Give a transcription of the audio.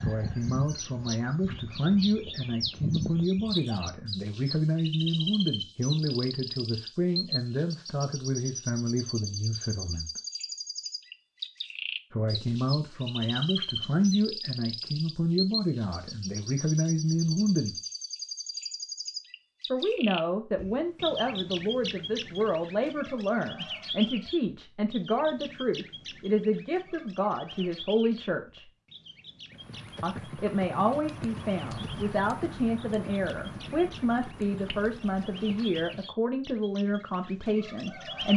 So I came out from my ambush to find you, and I came upon your bodyguard, and they recognized me and wounded me. He only waited till the spring, and then started with his family for the new settlement. So I came out from my ambush to find you, and I came upon your bodyguard, and they recognized me and wounded me. For we know that whensoever the lords of this world labor to learn, and to teach, and to guard the truth, it is a gift of God to his holy church. It may always be found, without the chance of an error, which must be the first month of the year according to the lunar computation, and